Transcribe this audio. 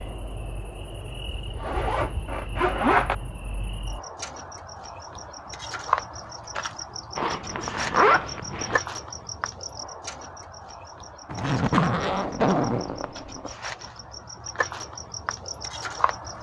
(no speech)